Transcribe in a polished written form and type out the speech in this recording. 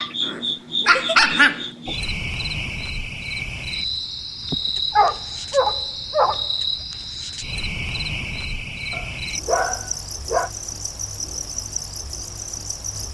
(no speech)